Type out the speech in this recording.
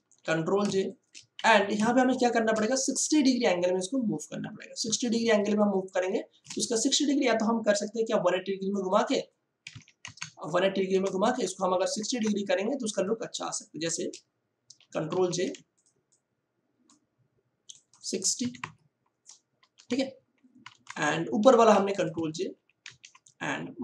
Control J, and यहाँ पे हमें क्या करना पड़ेगा 60 डिग्री एंगल में इसको मूव करना पड़ेगा। 60 डिग्री एंगल में हम मूव करेंगे तो उसका 60 डिग्री या तो हम कर सकते हैं क्या 180 डिग्री में घुमा के, 180 डिग्री में घुमा के इसको हम अगर 60 डिग्री करेंगे तो उसका लुक अच्छा आ सकता है। जैसे कंट्रोल जे 60, ठीक है, एंड ऊपर वाला हमने कंट्रोल जे एंड